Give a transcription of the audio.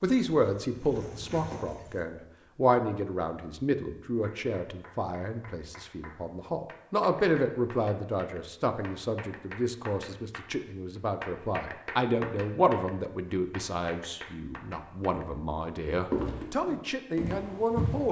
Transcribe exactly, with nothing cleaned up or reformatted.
With these words he pulled up the smock frock, and, winding it around his middle, drew a chair to the fire and placed his feet upon the hob. "Not a bit of it," replied the Dodger, stopping the subject of discourse as Mister Chitling was about to reply. "I don't know one of 'em that would do it besides you. Not one of 'em, my dear." Tommy Chitling hadn't won a point.